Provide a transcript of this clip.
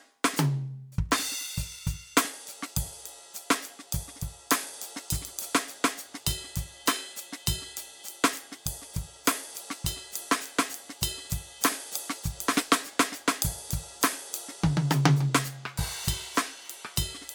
(no speech)